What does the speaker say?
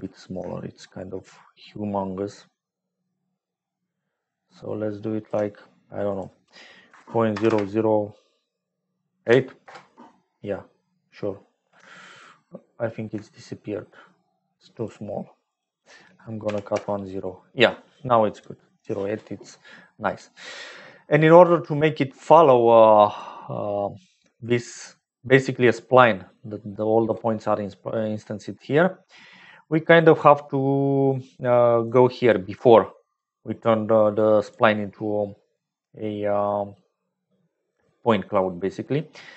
bit smaller. It's kind of humongous. So let's do it like, I don't know, 0.008. Yeah, sure. I think it's disappeared. It's too small. I'm gonna cut 1 0. Yeah, now it's good. 0.8, it's nice. And in order to make it follow this, basically a spline, all the points are instanced here, we kind of have to go here before we turn the spline into a point cloud, basically.